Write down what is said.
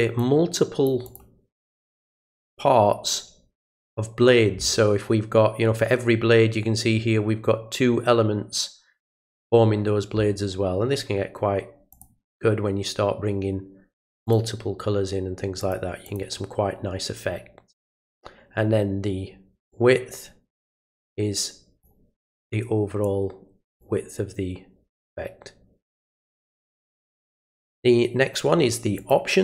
multiple parts of blades. So if we've got, you know, for every blade, you can see here we've got 2 elements forming those blades as well, and this can get quite good when you start bringing multiple colors in and things like that. You can get some quite nice effect. And then the width is the overall width of the effect. The next one is the options.